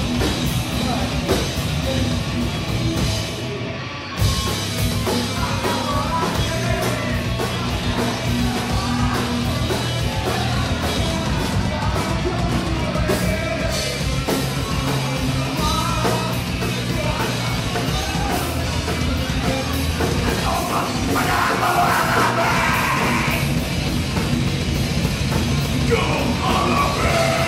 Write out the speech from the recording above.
(no speech)